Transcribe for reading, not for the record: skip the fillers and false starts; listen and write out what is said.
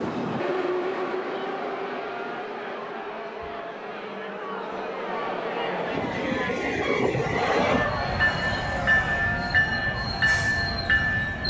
(no speech)